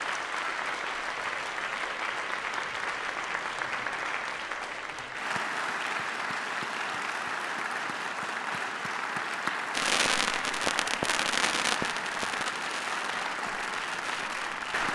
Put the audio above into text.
(no speech)